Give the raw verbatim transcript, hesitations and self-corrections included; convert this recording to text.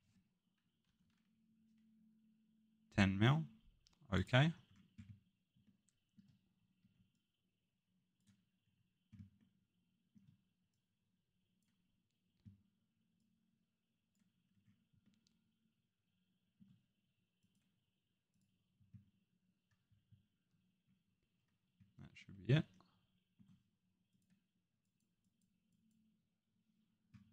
ten mil. Okay. That should be it.